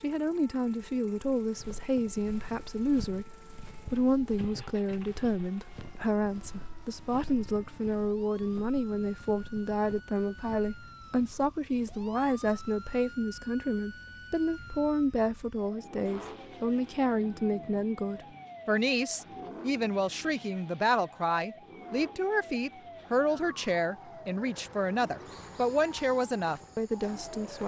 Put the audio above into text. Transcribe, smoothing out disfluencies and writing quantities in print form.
She had only time to feel that all this was hazy and perhaps illusory, but one thing was clear and determined her answer. The Spartans looked for no reward in money when they fought and died at Thermopylae, and Socrates the wise asked no pay from his countrymen, but lived poor and barefoot all his days, only caring to make men good. Bernice, even while shrieking the battle cry, leaped to her feet, hurdled her chair, and reached for another, but one chair was enough. The dust and sweat